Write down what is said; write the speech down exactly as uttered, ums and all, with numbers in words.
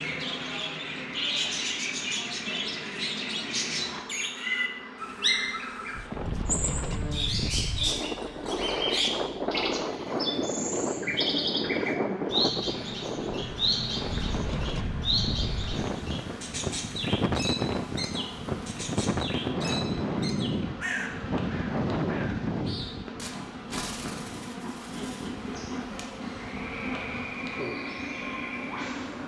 (no speech)